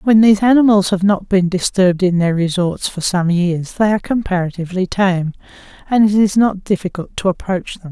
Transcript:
When these animals have not been disturbed in their resorts for some years, they are comparatively tame, and it is not difficult to approach them.